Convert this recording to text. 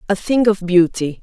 a thing of beauty.